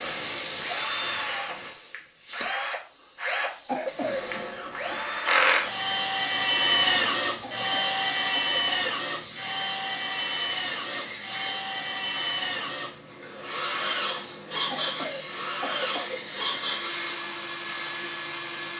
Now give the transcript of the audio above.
(no speech)